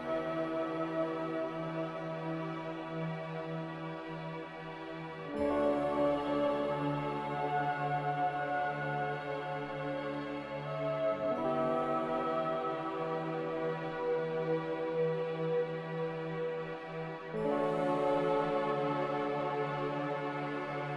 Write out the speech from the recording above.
(no speech)